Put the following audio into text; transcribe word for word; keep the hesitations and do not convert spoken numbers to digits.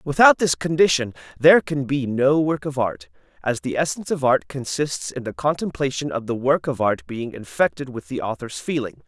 Without this condition, there can be no work of art, as the essence of art consists in the contemplation of the work of art being infected with the author's feeling.